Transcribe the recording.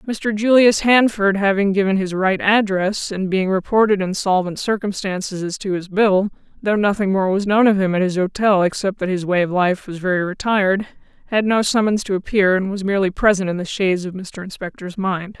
Mr. Julius Hanford, having given his right address and being reported in solvent circumstances as to his bill, though nothing more was known of him at his hotel except that his way of life was very retired, had no summons to appear and was merely present in the shades of Mr. Inspector's mind.